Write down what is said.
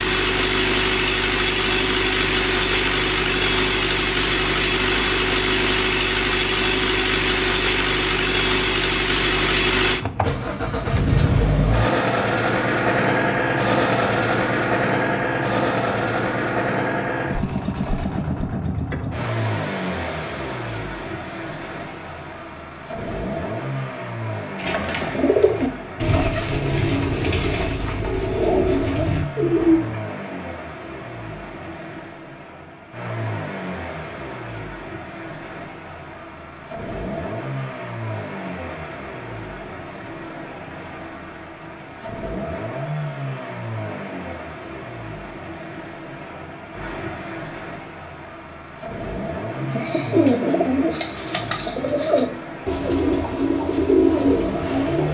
(no speech)